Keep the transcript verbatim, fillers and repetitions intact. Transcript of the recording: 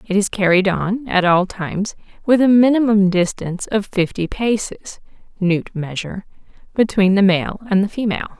It is carried on at all times with a minimum distance of fifty paces, newt measure, between the male and the female.